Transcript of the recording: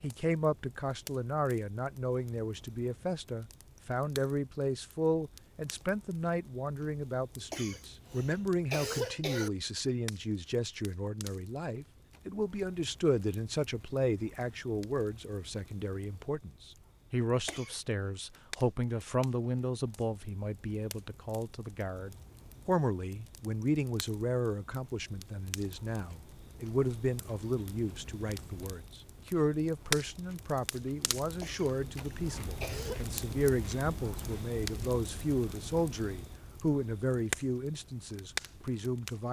He came up to Castellinaria, not knowing there was to be a festa, found every place full, and spent the night wandering about the streets. Remembering how continually Sicilians use gesture in ordinary life, it will be understood that in such a play the actual words are of secondary importance. He rushed upstairs, hoping that from the windows above he might be able to call to the guard. Formerly, when reading was a rarer accomplishment than it is now, it would have been of little use to write the words. Security of person and property was assured to the peaceable, and severe examples were made of those few of the soldiery who, in a very few instances, presumed to violate